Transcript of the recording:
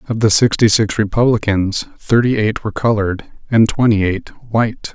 Of the 66 Republicans, 38 were colored and 28 white.